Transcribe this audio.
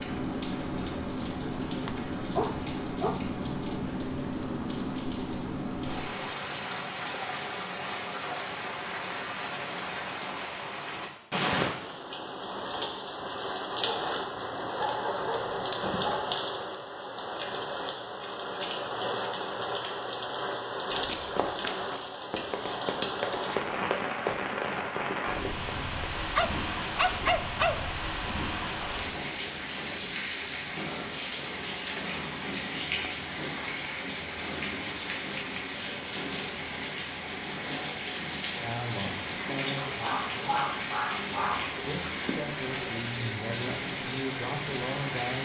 Just as easy, never you walk along by